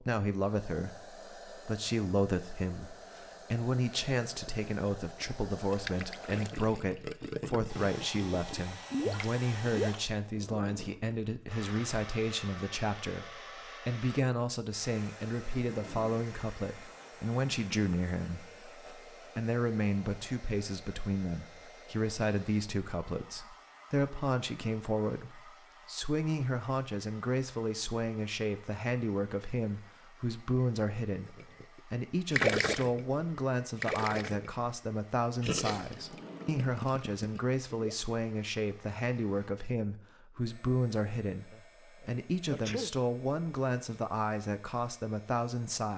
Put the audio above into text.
Now he loveth her, but she loatheth him. And when he chanced to take an oath of triple divorcement, and broke it, forthright she left him. And when he heard her chant these lines, he ended his recitation of the chapter, and began also to sing, and repeated the following couplet. And when she drew near him, and there remained but 2 paces between them, he recited these 2 couplets. Thereupon she came forward, swinging her haunches and gracefully swaying a shape, the handiwork of him whose boons are hidden. And each of them stole one glance of the eyes that cost them 1,000 sighs. Swinging her haunches and gracefully swaying a shape, the handiwork of him whose boons are hidden. And each of them stole one glance of the eyes that cost them 1,000 sighs.